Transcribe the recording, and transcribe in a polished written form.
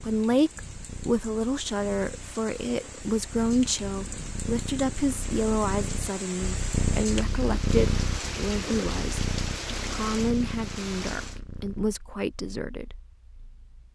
When Lake, with a little shudder, for it was growing chill, lifted up his yellow eyes suddenly, and recollected where he was, the common had grown dark, and was quite deserted.